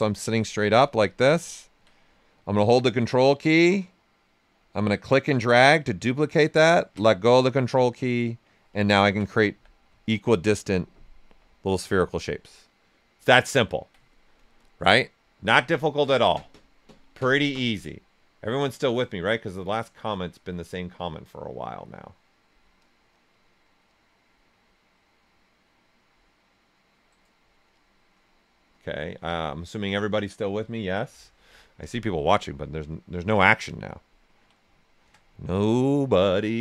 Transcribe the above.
So I'm sitting straight up like this. I'm going to hold the control key. I'm going to click and drag to duplicate that, let go of the control key, and now I can create equidistant little spherical shapes. It's that simple, right? Not difficult at all. Pretty easy. Everyone's still with me, right? Because the last comment's been the same comment for a while now. Okay, I'm assuming everybody's still with me, yes. I see people watching, but there's no action now. Nobody.